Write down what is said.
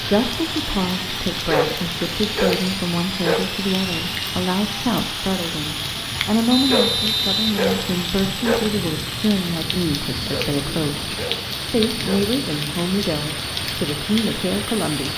Just as he paused to take breath and shift his burden from one shoulder to the other, a loud shout startled him, and a moment after, several men came bursting through the woods, cheering like lunatics as they approached. Faith, neighbors, and home we go, to the team of Hail Columbia.